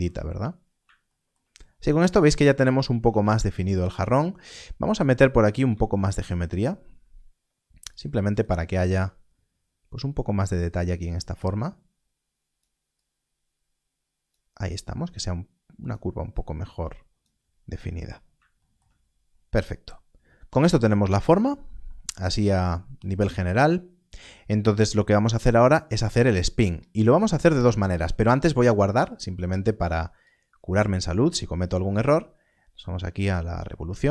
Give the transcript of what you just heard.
¿verdad? Sí, con esto veis que ya tenemos un poco más definido el jarrón. Vamos a meter por aquí un poco más de geometría, simplemente para que haya pues un poco más de detalle aquí en esta forma. Ahí estamos, que sea una curva un poco mejor definida. Perfecto. Con esto tenemos la forma, así a nivel general. Entonces lo que vamos a hacer ahora es hacer el spin. Y lo vamos a hacer de dos maneras, pero antes voy a guardar, simplemente para curarme en salud si cometo algún error. Nos vamos aquí a la revolución.